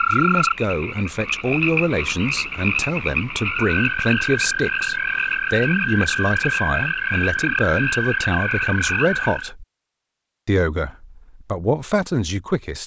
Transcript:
You must go and fetch all your relations and tell them to bring plenty of sticks. Then you must light a fire and let it burn till the tower becomes red hot." The Ogre: "But what fattens you quickest?"